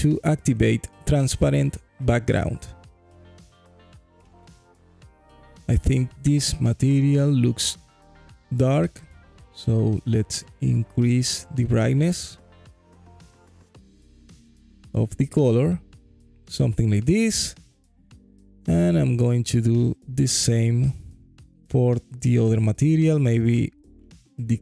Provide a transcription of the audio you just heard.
to activate transparent background. I think this material looks dark, so let's increase the brightness of the color, something like this. And I'm going to do the same for the other material, maybe